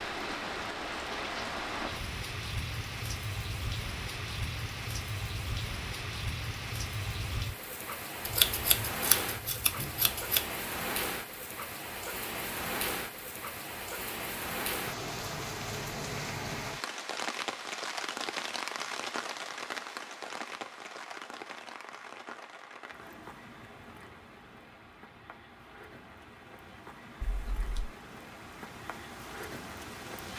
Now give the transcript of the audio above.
(no speech)